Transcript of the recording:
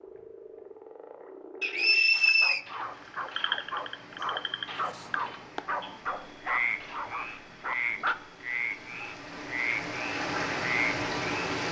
(no speech)